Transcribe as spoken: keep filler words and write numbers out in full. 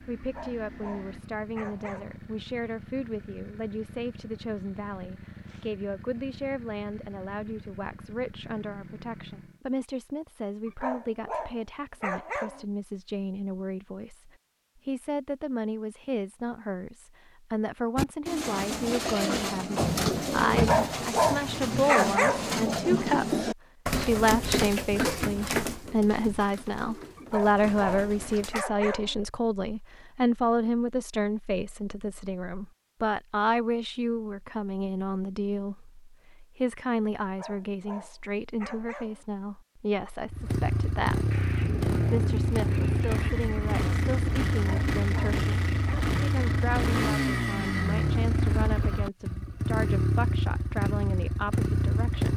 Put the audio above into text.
We picked you up when you were starving in the desert. We shared our food with you, led you safe to the chosen valley, gave you a goodly share of land, and allowed you to wax rich under our protection. But Mister Smith says we probably got to pay a tax on it, twisted Missus Jane in a worried voice. He said that the money was his, not hers, and that for once in his life he was going to have money. I, I smashed a bowl once, and two cups. She laughed shamefacedly, and met his eyes now. The latter, however, received his salutations coldly, and followed him with a stern face into the sitting room. But I wish you were coming in on the deal. His kindly eyes were gazing straight into her face now. Yes, I suspected that. Mister Smith was still sitting erect, still speaking with grim terseness. He comes browsing about the pond, might chance to run up against a charge of buckshot traveling in the opposite direction.